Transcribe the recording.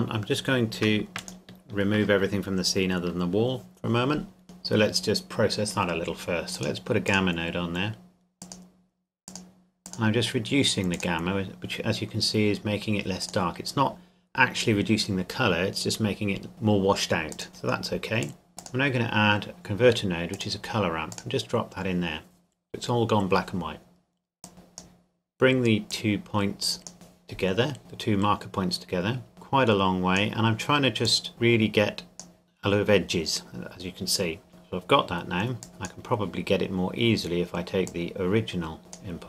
I'm just going to remove everything from the scene other than the wall for a moment. So let's just process that a little first. So let's put a gamma node on there. And I'm just reducing the gamma, which as you can see is making it less dark. It's not actually reducing the color, it's just making it more washed out. So that's okay. I'm now going to add a converter node, which is a color ramp, and just drop that in there. It's all gone black and white. Bring the 2 points together, the 2 marker points together, quite a long way, and I'm trying to just really get a lot of edges, as you can see. So I've got that now. I can probably get it more easily if I take the original input